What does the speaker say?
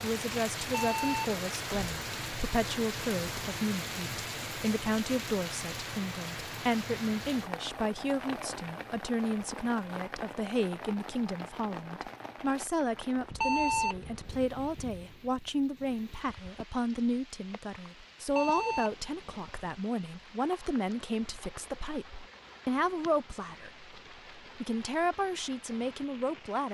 was addressed to the Reverend Horace Glennie, Perpetual Curate of Newmarket, in the county of Dorset, England, and written in English by Heer Hootsten, attorney in Signariat of The Hague in the Kingdom of Holland. Marcella came up to the nursery and played all day, watching the rain patter upon the new tin gutter. So along about 10 o'clock that morning, one of the men came to fix the pipe. "And have a rope ladder. We can tear up our sheets and make him a rope ladder."